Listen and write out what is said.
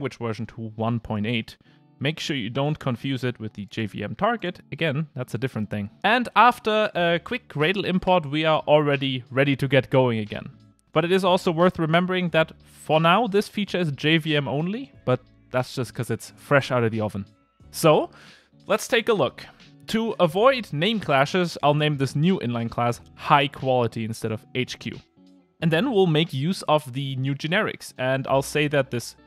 which version to 1.8. Make sure you don't confuse it with the JVM target. Again, that's a different thing. And after a quick Gradle import, we are already ready to get going again. But it is also worth remembering that for now, this feature is JVM only, but that's just because it's fresh out of the oven. So let's take a look. To avoid name clashes, I'll name this new inline class High Quality instead of HQ. And then we'll make use of the new generics, and I'll say that this